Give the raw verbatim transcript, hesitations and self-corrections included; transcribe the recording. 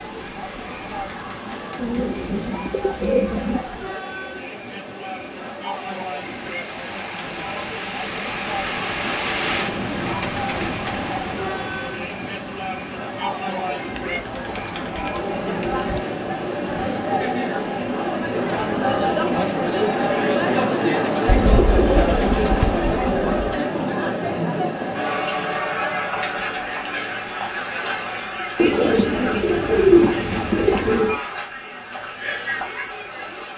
(no speech)